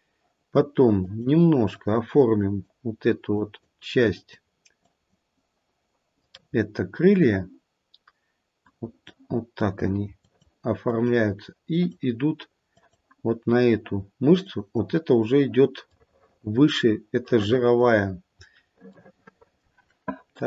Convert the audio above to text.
Потом немножко оформим вот эту вот часть. Это крылья. Вот так они оформляются и идут вот на эту мышцу. Вот это уже идет выше, это жировая.